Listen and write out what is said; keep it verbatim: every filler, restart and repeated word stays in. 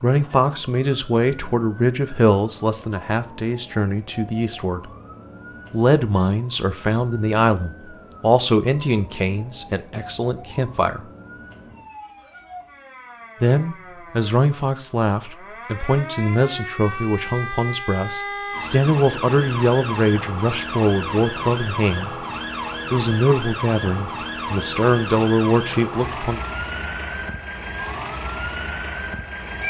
Running Fox made his way toward a ridge of hills less than a half day's journey to the eastward. Lead mines are found in the island, also Indian canes and excellent campfire. Then, as Running Fox laughed and pointed to the medicine trophy which hung upon his breast, Standing Wolf uttered a yell of rage and rushed forward, war club in hand. It was a notable gathering, and the stern Delaware war chief looked upon